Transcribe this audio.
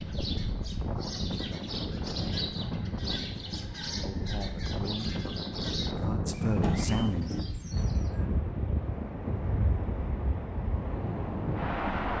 Okay, recording. That's better sounding.